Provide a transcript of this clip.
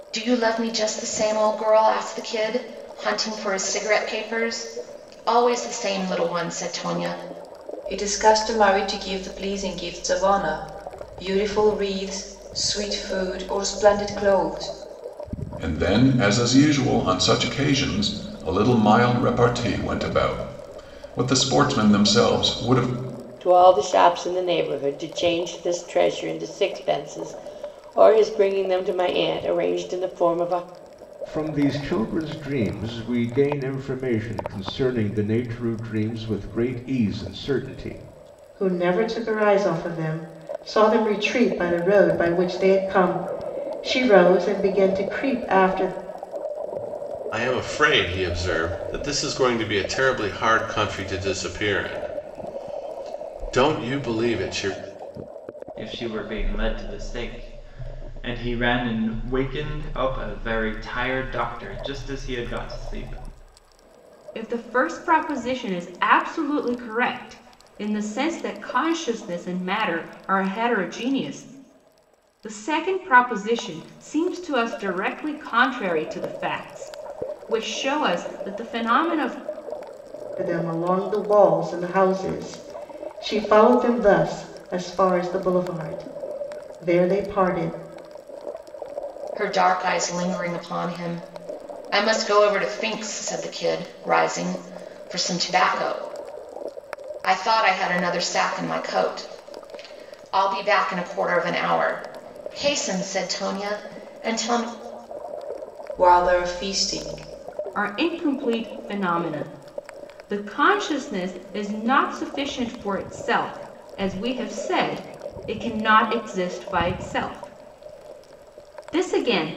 "Do you love me just the same, old girl?" asked the kid, hunting for his cigarette papers. "Always the same, little one," said Tonya. It is customary to give the pleasing gifts of honor, beautiful wreaths, sweet food, or splendid clothes. And then, as is usual on such occasions, a little mild repartee went about. What the sportsmen themselves would have to all the shops in the neighborhood to change this treasure into sixpences, or his bringing them to my aunt arranged in the form of a... From these children's dreams we gain information concerning the nature of dreams with great ease and certainty. Who never took her eyes off of them, saw them retreat by the road by which they had come. She rose and began to creep after. "I am afraid," he observed, "that this is going to be a terribly hard country to disappear in. Don't you believe it, if she were being led to the stake." And he ran and wakened up a very tired doctor just as he had got to sleep. If the first proposition is absolutely correct, in the sense that consciousness and matter are heterogeneous, the second proposition seems to us directly contrary to the facts, which show us that the phenomena of them along the walls and the houses. She followed them thus as far as the boulevard. There they parted, her dark eyes lingering upon him. "I must go over to Fink's," said the kid, rising, "for some tobacco. I thought I had another sack in my coat. I'll be back in a quarter of an hour." "Hasten," said Tonya, "and tell me..." While they are feasting, are incomplete phenomena. The consciousness is not sufficient for itself. As we have said, it cannot exist by itself. This again